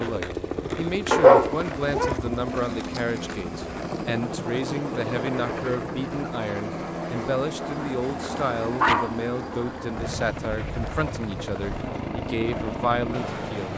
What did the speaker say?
light. He made sure with one glance of the number on the carriage gate, and, raising the heavy knocker of beaten iron, embellished in the old style with a male goat and a satyr confronting each other, he gave a violent peal.